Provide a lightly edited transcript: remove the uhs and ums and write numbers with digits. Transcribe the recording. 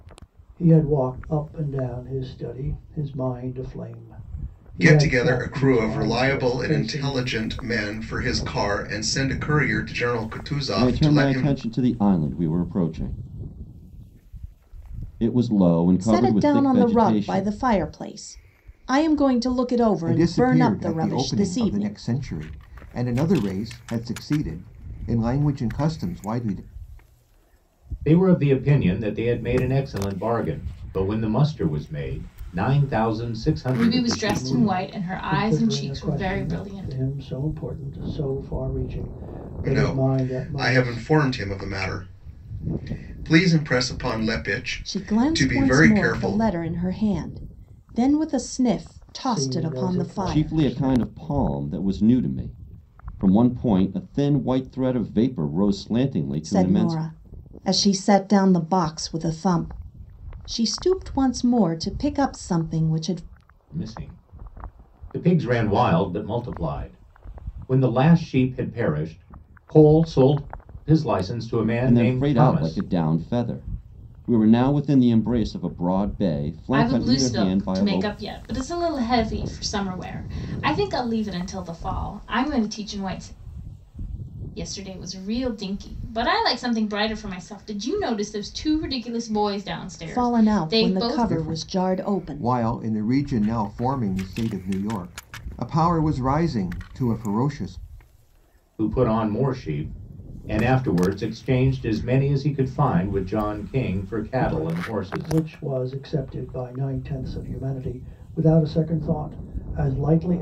He had walked up and down his study, his mind aflame. Get together a crew of reliable and intelligent men for his car and send a courier to General Kutuzov to let him... I turned my attention to the island we were approaching. It was low and covered with thick vegetation. Set it down on the rug by the fireplace. I am going to look it over and burn up the rubbish this evening. Of the next century, and another race had succeeded in language and customs widely. They were of the opinion that they had made an excellent bargain, but when the muster was made, 9,600. Ruby was dressed in white, and her eyes and cheeks were very brilliant. To him, so important, so far-reaching. No, I have informed him of the matter. Please impress upon Lepich to be very careful. The letter in her hand, then with a sniff tossed it upon the fire. Chiefly a kind of palm that was new to me. From one point, a thin white thread of vapor rose slantingly to an immense... Nora, as she set down the box with a thump. She stooped once more to pick up something which had... Missing. The pigs ran wild but multiplied. When the last sheep had perished, Cole sold his license to a man named Thomas. And then frayed out like a down feather. We were now within the embrace of a broad bay, flanked on either hand by a... I have a blue silk to make up yet, but it's a little heavy for summer wear. I think I'll leave it until the fall. I'm going to teach in white. Yesterday was real dinky, but I like something brighter for myself. Did you notice those two ridiculous boys downstairs? Fallen out when the cover was jarred open. While in the region now forming the state of New York, a power was rising to a ferocious... Who put on more sheep, and afterwards exchanged as many as he could find with John King for cattle and horses. Which was accepted by 9/10 of humanity without a second thought, as lightly